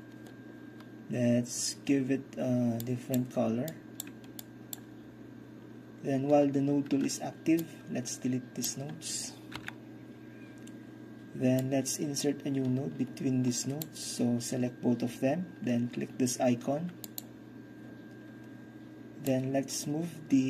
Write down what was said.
Let's give it a different color. Then while the node tool is active, let's delete these nodes. Then let's insert a new node between these nodes. So select both of them, then click this icon. Then let's move the